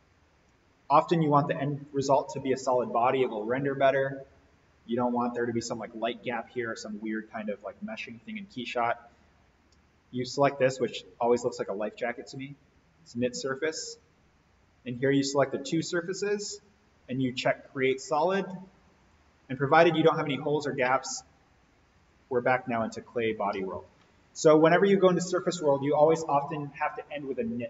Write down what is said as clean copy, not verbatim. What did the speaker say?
Often you want the end result to be a solid body. It will render better. You don't want there to be some like light gap here or some weird kind of like meshing thing in KeyShot. You select this, which always looks like a life jacket to me. It's knit surface. And here you select the two surfaces and you check create solid. And provided you don't have any holes or gaps, we're back now into clay body world. So whenever you go into surface world, you always often have to end with a knit.